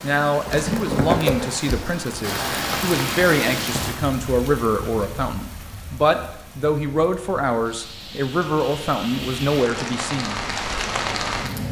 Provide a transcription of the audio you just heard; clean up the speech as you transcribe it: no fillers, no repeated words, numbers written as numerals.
Now, as he was longing to see the princesses, he was very anxious to come to a river or a fountain. But, though he rowed for hours, a river or fountain was nowhere to be seen.